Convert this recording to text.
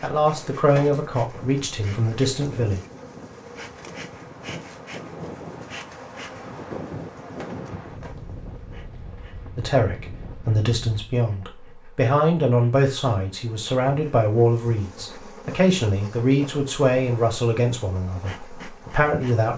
At last the crowing of a cock reached him from the distant village. The Terek and the distance beyond. Behind and on both sides he was surrounded by a wall of reeds. Occasionally the reeds would sway and rustle against one another, apparently without